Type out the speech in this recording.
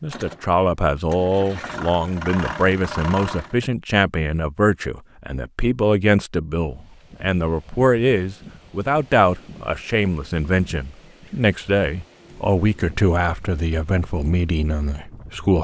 Mr. Trollop has all along been the bravest and most efficient champion of virtue and the people against the bill, and the report is, without doubt, a shameless invention. Next day, a week or two after the eventful meeting on the school